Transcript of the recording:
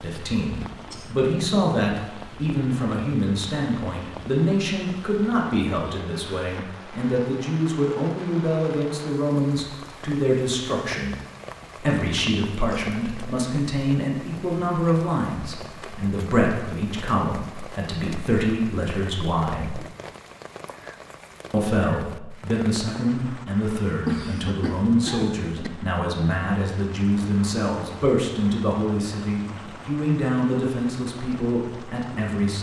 15. But he saw that, even from a human standpoint, the nation could not be helped in this way, and that the Jews would only rebel against the Romans to their destruction. Every sheet of parchment must contain an equal number of lines, and the breadth of each column had to be 30 letters wide. All fell, then the second and the third, until the Roman soldiers, now as mad as the Jews themselves, burst into the holy city, hewing down the defenseless people at every